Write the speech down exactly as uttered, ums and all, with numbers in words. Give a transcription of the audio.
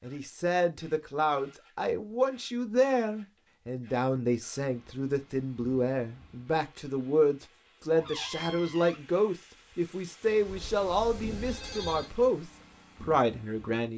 And he said to the clouds, "I want you there." And down they sank through the thin blue air. Back to the woods fled the shadows like ghosts. "If we stay we shall all be missed from our post," cried her Granny.